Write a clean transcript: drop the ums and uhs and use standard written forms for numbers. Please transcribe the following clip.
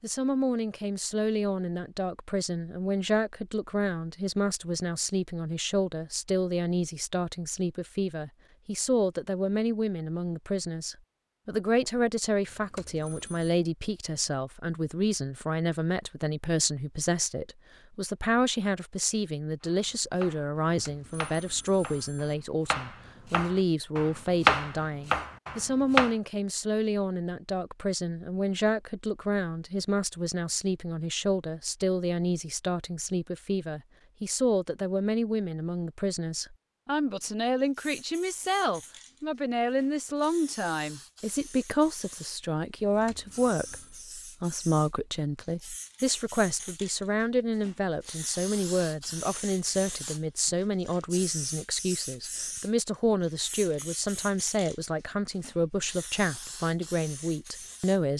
The summer morning came slowly on in that dark prison, and when Jacques had looked round, his master was now sleeping on his shoulder, still the uneasy starting sleep of fever. He saw that there were many women among the prisoners. But the great hereditary faculty on which my lady piqued herself, and with reason, for I never met with any person who possessed it, was the power she had of perceiving the delicious odour arising from a bed of strawberries in the late autumn, when the leaves were all fading and dying. The summer morning came slowly on in that dark prison, and when Jacques had looked round, his master was now sleeping on his shoulder, still the uneasy starting sleep of fever. He saw that there were many women among the prisoners. "I'm but an ailing creature myself. I've been ailing this long time." "Is it because of the strike you're out of work?" asked Margaret gently. This request would be surrounded and enveloped in so many words, and often inserted amid so many odd reasons and excuses, that Mr. Horner, the steward, would sometimes say it was like hunting through a bushel of chaff to find a grain of wheat. "No,